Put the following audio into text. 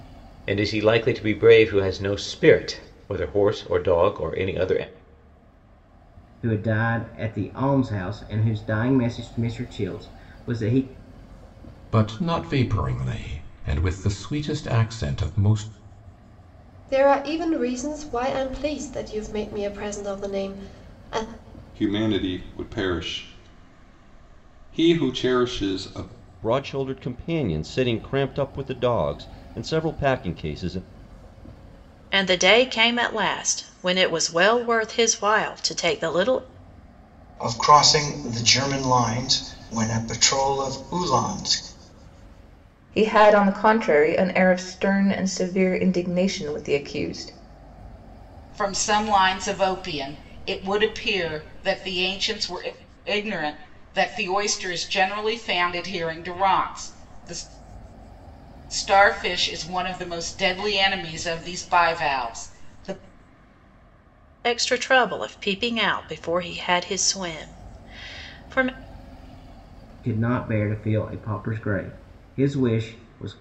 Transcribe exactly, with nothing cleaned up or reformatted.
And is he likely to be brave who has no spirit, whether horse or dog or any other animal? Who had died at the almshouse, and whose dying message to Mister Childs was that he... But not vaporingly, and with the sweetest accent of most... There are even reasons why I'm pleased that you've made me a present of the name. Uh... Humanity would perish. He who cherishes a broad-shouldered companion sitting cramped up with the dogs and several packing cases. And the day came at last when it was well worth his while to take the little of crossing the German lines when a patrol of Uhlans. He had, on the contrary, an air of stern and severe indignation with the accused. From some lines of opium, it would appear that the ancients were ignorant that the oyster is generally found adhering to rocks. The starfish is one of the most deadly enemies of these bivalves. The extra trouble of peeping out before he had his swim. For could not bear to feel a pauper's grave. His wish